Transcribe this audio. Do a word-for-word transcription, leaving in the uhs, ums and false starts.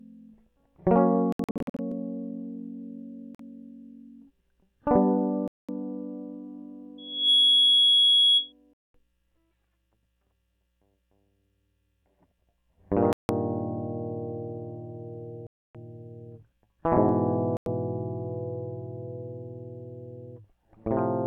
(no speech)